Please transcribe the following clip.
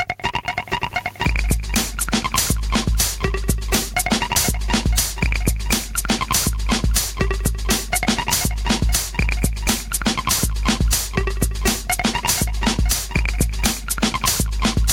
(no speech)